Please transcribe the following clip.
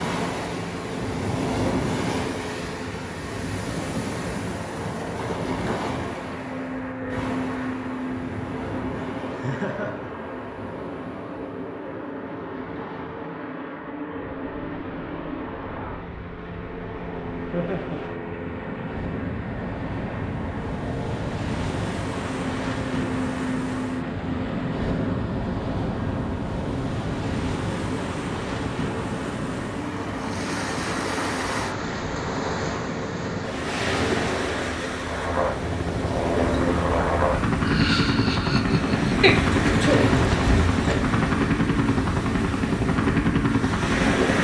(no speech)